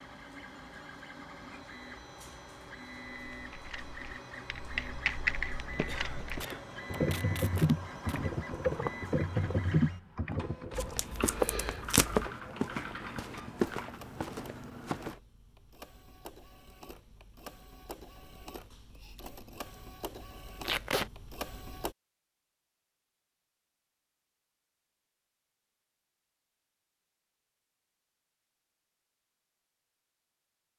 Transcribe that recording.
(no speech)